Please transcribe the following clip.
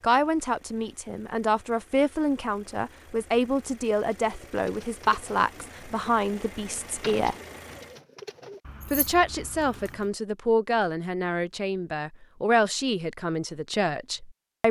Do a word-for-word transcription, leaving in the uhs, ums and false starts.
Guy went out to meet him, and after a fearful encounter was able to deal a death blow with his battle axe behind the beast's ear. For the church itself had come to the poor girl in her narrow chamber, or else she had come into the church.